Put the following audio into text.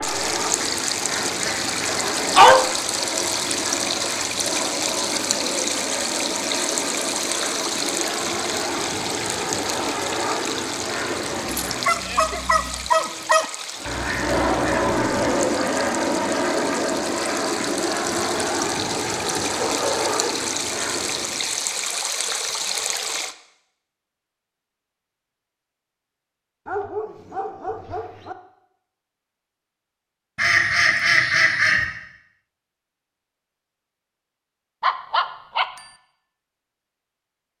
(no speech)